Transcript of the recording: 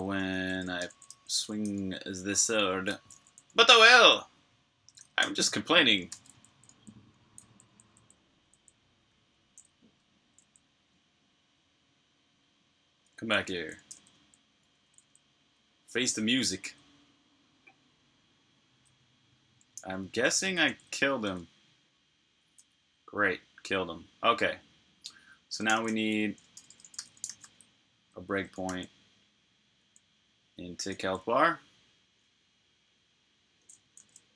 when I swing the sword. But oh well! I'm just complaining. Come back here. Face the music. I'm guessing I killed him. Great, killed him. Okay. So now we need a breakpoint in tick health bar.